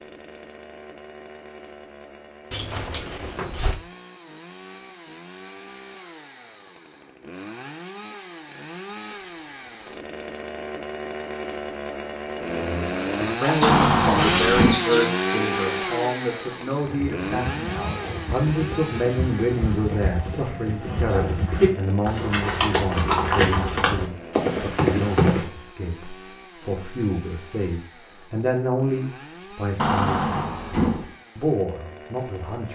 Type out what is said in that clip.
With no heat of passing out. Hundreds of men and women were there, suffering to carry, and the mountain was divided, but they no escape, for few were saved, and then only by some boar, not a hunter.